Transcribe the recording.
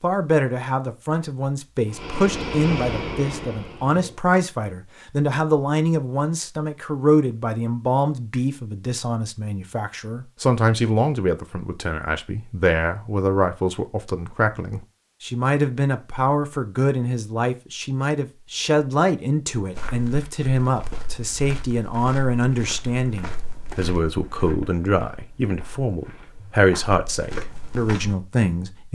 Far better to have the front of one's face pushed in by the fist of an honest prizefighter than to have the lining of one's stomach corroded by the embalmed beef of a dishonest manufacturer. Sometimes he longed to be at the front with Lieutenant Ashby, there where the rifles were often crackling. She might have been a power for good in his life. She might have shed light into it and lifted him up to safety and honor and understanding. His words were cold and dry, even formal. Harry's heart sank. Original things